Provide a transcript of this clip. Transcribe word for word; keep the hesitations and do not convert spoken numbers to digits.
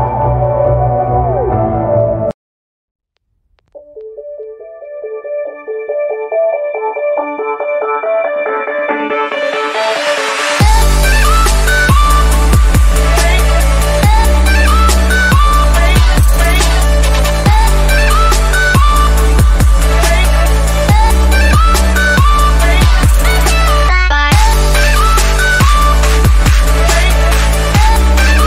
(no speech)